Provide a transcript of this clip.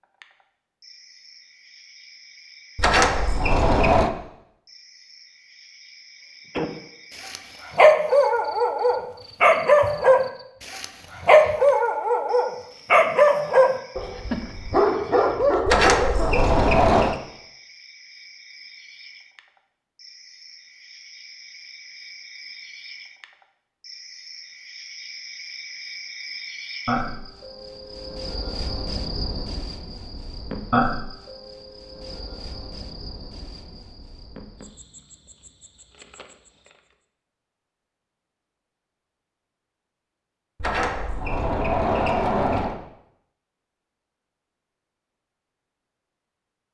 (no speech)